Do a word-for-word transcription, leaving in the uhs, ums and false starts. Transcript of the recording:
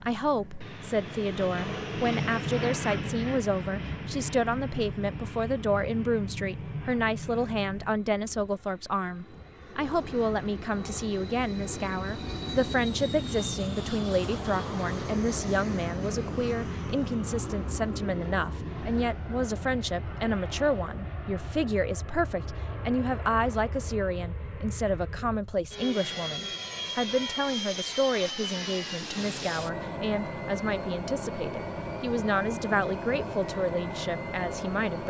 "I hope," said Theodora, when, after their sightseeing was over, she stood on the pavement before the door in Broome Street, her nice little hand on Denis Oglethorpe's arm. "I hope you will let me come to see you again, Miss Gower." The friendship existing between Lady Throckmorton and this young man was a queer, inconsistent sentiment enough, and yet was a friendship, and a mature one. "Your figure is perfect, and you have eyes like a Syrian, instead of a commonplace Englishwoman," had been telling her the story of his engagement to Miss Gower, and, as might be anticipated, he was not as devoutly grateful to her ladyship as he might have